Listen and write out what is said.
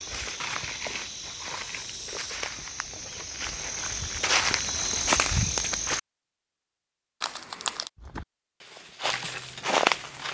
(no speech)